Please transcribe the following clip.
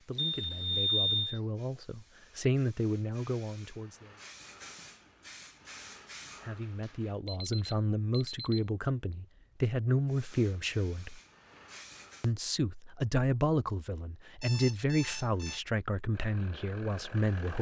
The Lincoln men bade Robin farewell also, saying that they would now go on towards the... Having met the outlaws and found them most agreeable company, they had no more fear of Sherwood. In sooth, a diabolical villain, and did very foully strike our companion here whilst men were